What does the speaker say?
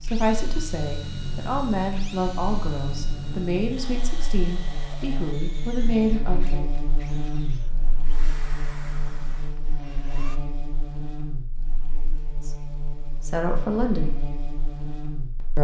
Suffice it to say that all men love all girls. The maid of Sweet 16 equally with the maid of Uncle. Set out for London.